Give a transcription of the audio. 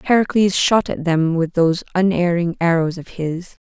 Heracles shot at them with those unerring arrows of his.